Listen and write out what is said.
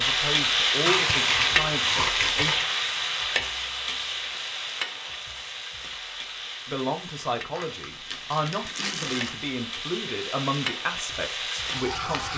as opposed to all the features of science belong to psychology are not easily to be included among the aspects which constitute